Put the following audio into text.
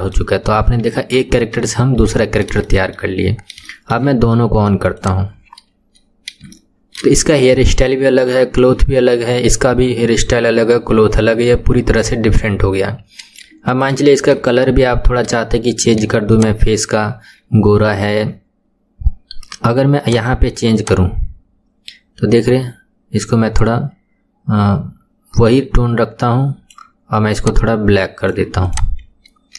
हो चुका है। तो आपने देखा एक कैरेक्टर से हम दूसरा कैरेक्टर तैयार कर लिए। अब मैं दोनों को ऑन करता हूँ तो इसका हेयर स्टाइल भी अलग है, क्लोथ भी अलग है, इसका भी हेयर स्टाइल अलग है, क्लोथ अलग है, पूरी तरह से डिफरेंट हो गया। अब मान चलिए इसका कलर भी आप थोड़ा चाहते कि चेंज कर दूँ, मैं फेस का गोरा है, अगर मैं यहाँ पे चेंज करूँ तो देख रहे हैं इसको मैं थोड़ा वही टोन रखता हूँ और मैं इसको थोड़ा ब्लैक कर देता हूँ।